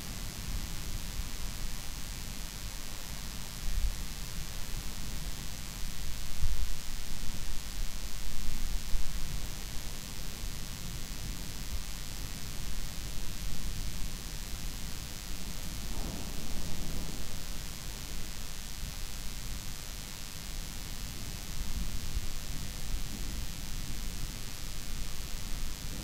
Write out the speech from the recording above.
(no speech)